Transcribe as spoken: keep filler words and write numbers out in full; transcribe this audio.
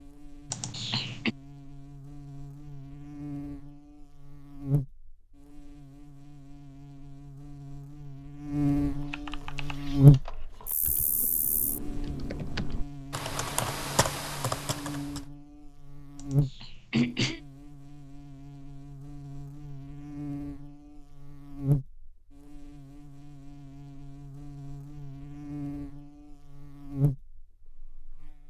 (no speech)